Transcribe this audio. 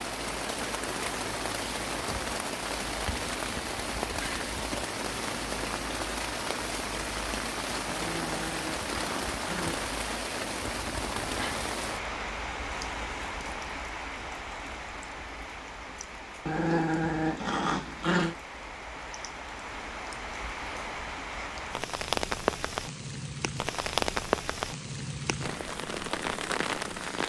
(no speech)